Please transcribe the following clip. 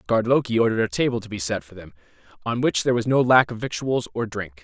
God Loki ordered a table to be set for them, on which there was no lack of victuals or drink.